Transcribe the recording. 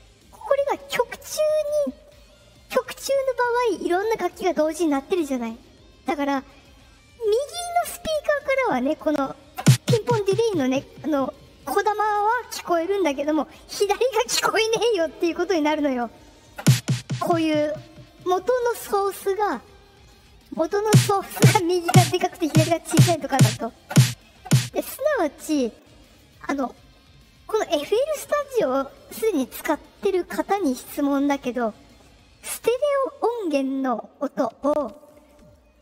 これが曲中の場合、いろんな楽器が同時になってるじゃない。だから、右のスピーカーからはね、この、ピンポンディレイのね、小玉は聞こえるんだけども、左が聞こえねえよっていうことになるのよ。こういう、元のソースが右がでかくて左が小さいとかだと。すなわち、この FL スタジオをすでに使ってる方に質問だけど、ステレオ音源の音を